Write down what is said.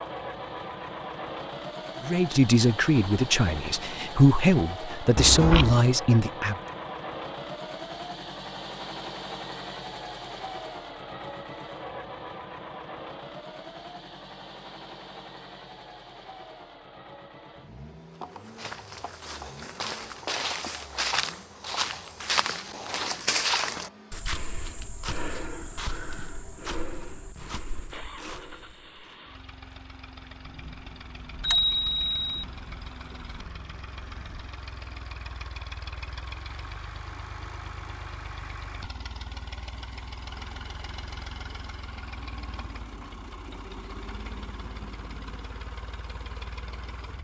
Greatly disagreed with the Chinese, who held that the soul lies in the abdomen.